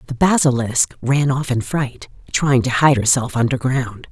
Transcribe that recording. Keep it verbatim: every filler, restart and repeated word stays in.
The basilisk ran off in fright, trying to hide herself underground.